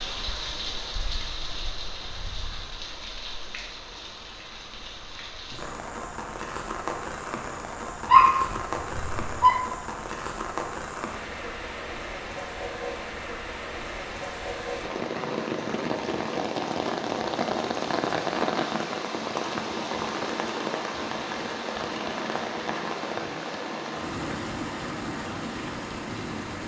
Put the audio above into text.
(no speech)